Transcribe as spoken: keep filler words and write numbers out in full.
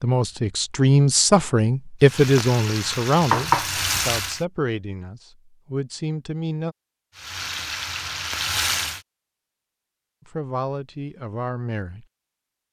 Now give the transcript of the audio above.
the most extreme suffering, if it is only surrounded, without separating us, would seem to me nothing. Frivolity of our marriage.